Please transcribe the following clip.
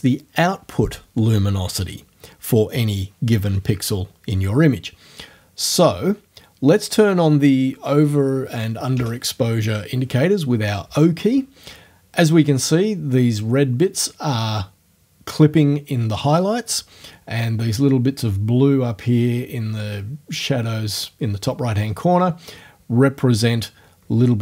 the output luminosity for any given pixel in your image. So let's turn on the over and under exposure indicators with our O key. As we can see, these red bits are clipping in the highlights, and these little bits of blue up here in the shadows in the top right hand corner represent little